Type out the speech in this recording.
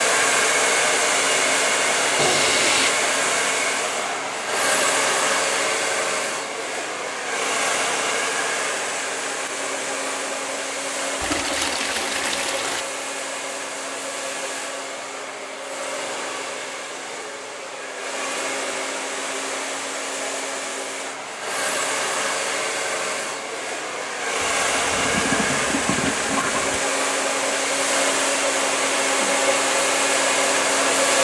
(no speech)